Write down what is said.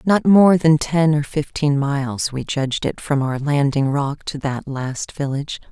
Not more than 10 or 15 miles we judged it from our landing rock to that last village,